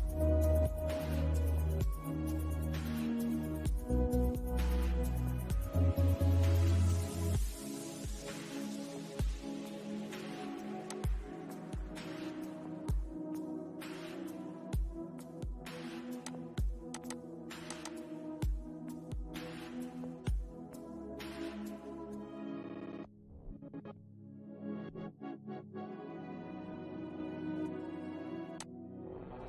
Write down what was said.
(no speech)